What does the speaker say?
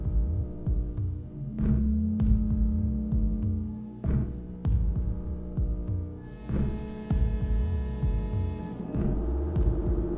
(no speech)